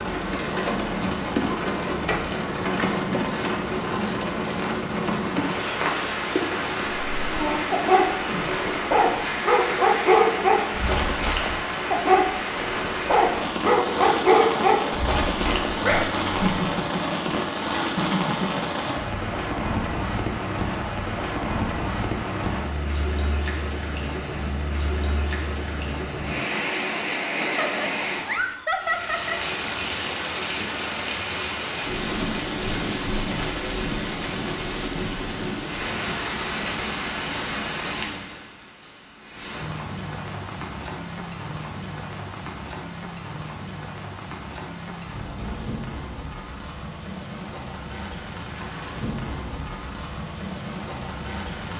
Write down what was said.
(no speech)